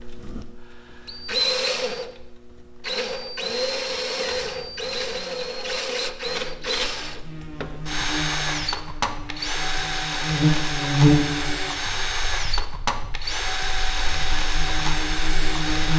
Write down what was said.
(no speech)